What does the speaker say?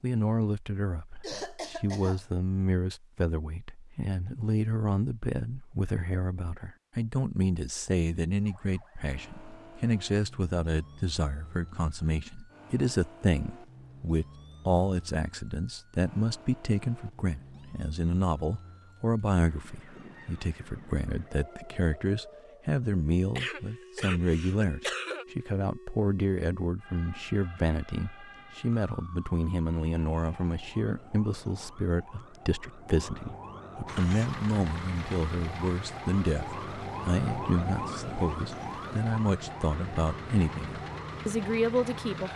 Leonora lifted her up. She was the merest featherweight, and laid her on the bed with her hair about her. I don't mean to say that any great passion can exist without a desire for consummation. It is a thing, with all its accidents, that must be taken for granted, as in a novel or a biography. You take it for granted that the characters have their meals with some regularity. She cut out poor dear Edward from sheer vanity. She meddled between him and Leonora from a sheer imbecile spirit of district visiting. But from that moment until her worse than death, I do not suppose that I much thought about anything. It is agreeable to keep a